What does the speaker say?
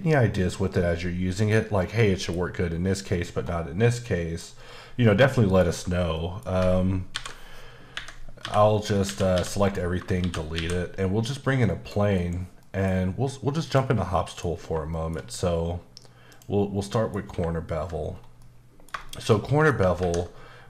any ideas with it as you're using it, like, hey, it should work good in this case, but not in this case, you know, definitely let us know. I'll just select everything, delete it, and we'll just bring in a plane, and we'll just jump into Hops Tool for a moment. So we'll start with corner bevel. So corner bevel,